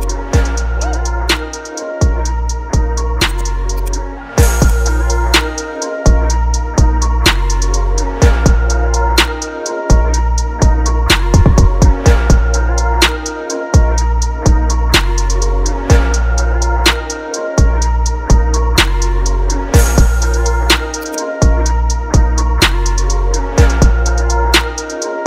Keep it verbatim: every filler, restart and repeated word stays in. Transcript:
(no speech)